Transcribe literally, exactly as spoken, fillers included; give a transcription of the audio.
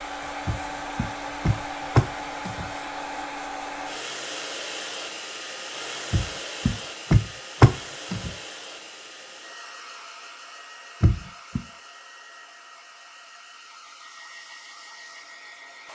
(no speech)